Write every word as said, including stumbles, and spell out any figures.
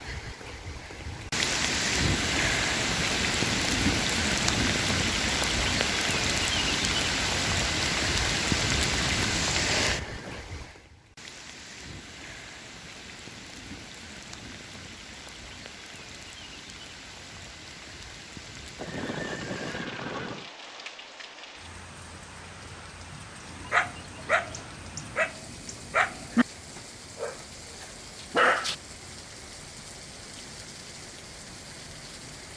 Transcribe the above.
(no speech)